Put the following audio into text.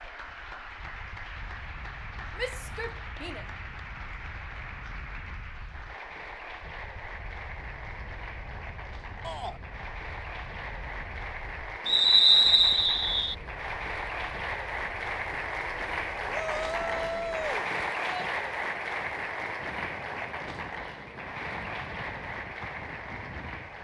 Mr. Peanut. Oh.